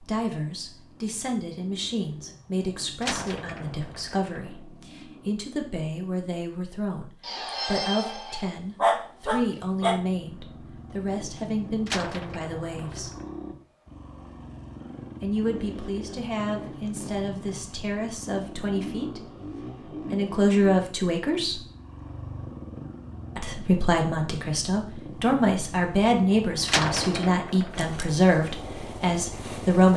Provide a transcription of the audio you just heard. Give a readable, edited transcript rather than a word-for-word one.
Divers descended in machines made expressly on the Discovery into the bay where they were thrown, but of 10, 3 only remained, the rest having been broken by the waves. And you would be pleased to have, instead of this terrace of 20 feet, an enclosure of 2 acres? Replied Monte Cristo. Dormice are bad neighbors for us who do not eat them preserved, as the Romans